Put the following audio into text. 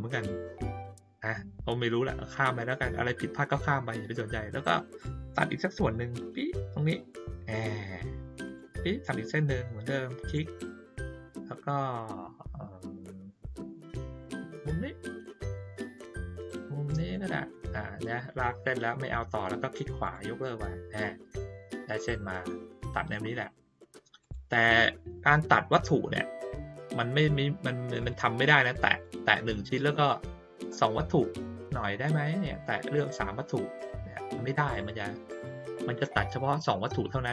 เหมือนกันผมไม่รู้แหละข้ามไปแล้วกันอะไรผิดพลาดก็ข้ามไปอย่าไปสนใจแล้วก็ตัดอีกสักส่วนหนึ่งปิ๊ตรงนี้ปิ๊ตัดอีกเส้นหนึ่งเหมือนเดิมคลิกแล้วก็มุมนี้ก็ได้นะลากเส้นแล้วไม่เอาต่อแล้วก็คลิกขวายกเลิกไปได้เส้นมาตัดแนวนี้แหละแต่การตัดวัตถุเนี่ยมันทำไม่ได้นะแตะ1ชิ้นแล้วก็2วัตถุหน่อยได้ไหมเนี่ยแตะเลือก3วัตถุเนี่ยไม่ได้มันจะตัดเฉพาะ2วัตถุเท่านั้น